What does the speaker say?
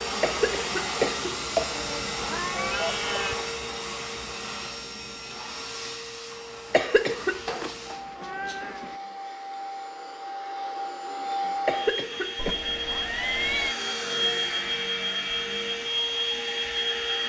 (no speech)